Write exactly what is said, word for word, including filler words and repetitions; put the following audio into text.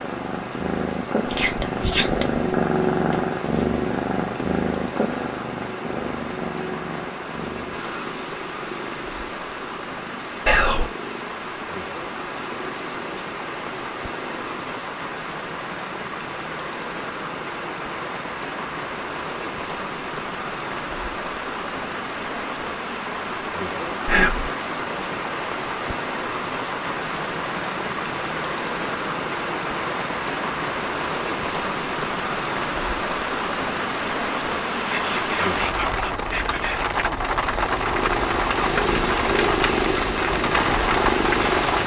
(no speech)